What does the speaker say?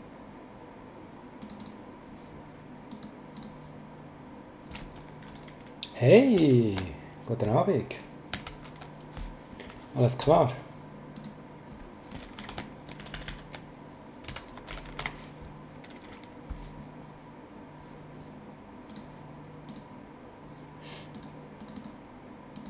Hey, guten Abend. Alles klar?